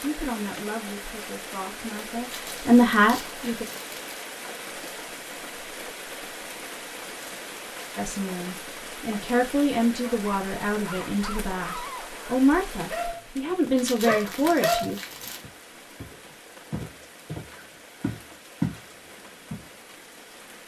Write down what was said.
You put on that lovely purple frock, Martha. And the hat with the dressing room, and carefully empty the water out of it into the bath. Oh, Martha, we haven't been so very horrid to you.